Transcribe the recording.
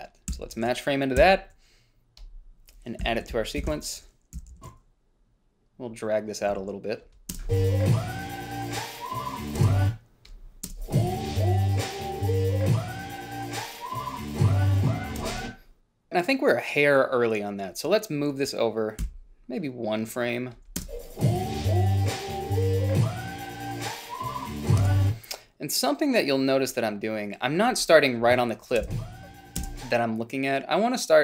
So let's match frame into that and add it to our sequence. We'll drag this out a little bit. And I think we're a hair early on that, so let's move this over maybe 1 frame. And something that you'll notice that I'm doing, I'm not starting right on the clip that I'm looking at. I want to start